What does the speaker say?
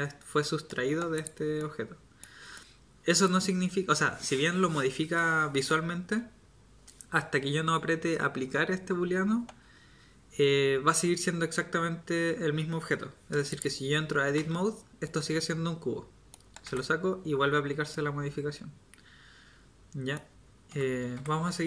fue sustraído de este objeto. Eso no significa, o sea, si bien lo modifica visualmente, hasta que yo no apriete aplicar este booleano, va a seguir siendo exactamente el mismo objeto. Es decir, que si yo entro a Edit Mode, esto sigue siendo un cubo. Se lo saco y vuelve a aplicarse la modificación. Ya. Vamos a seguir.